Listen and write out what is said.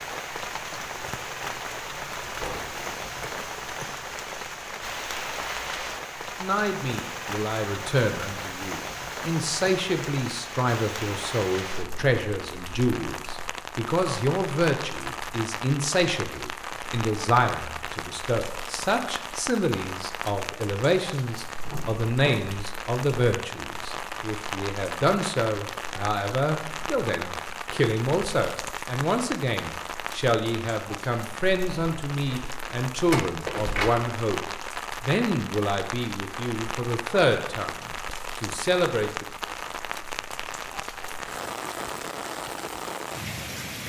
Denied me will I return unto you. Insatiably striveth your soul for treasures and jewels, because your virtue is insatiable in desiring to bestow. Such similes of elevations are the names of the virtues. If ye have done so, however, till then, kill him also. And once again shall ye have become friends unto me and children of one hope. Then will I be with you for the third time to celebrate the